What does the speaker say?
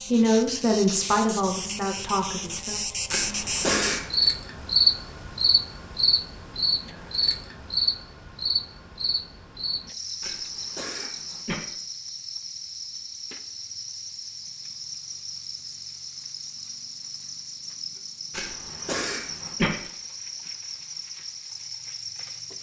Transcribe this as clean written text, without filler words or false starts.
He knows that in spite of all the stout talk of his fellows,